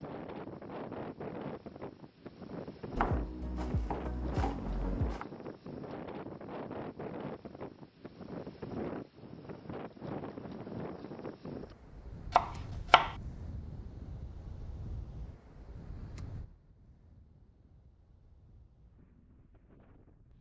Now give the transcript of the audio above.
(no speech)